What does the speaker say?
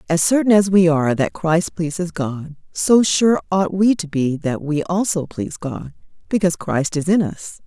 As certain as we are that Christ pleases God, so sure ought we to be that we also please God, because Christ is in us.